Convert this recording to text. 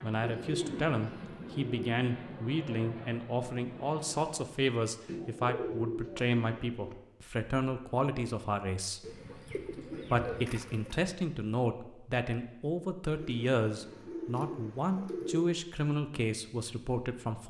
When I refused to tell him, he began wheedling and offering all sorts of favors if I would betray my people, fraternal qualities of our race. But it is interesting to note that in over 30 years, not one Jewish criminal case was reported from